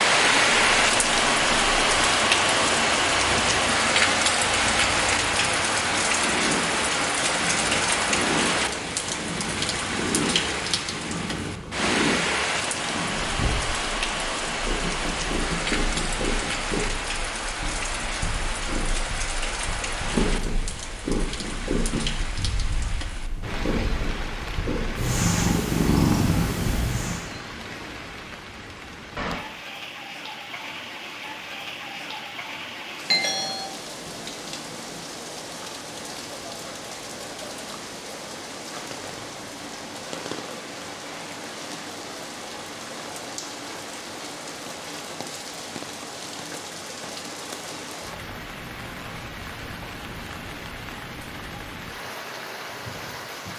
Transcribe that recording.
(no speech)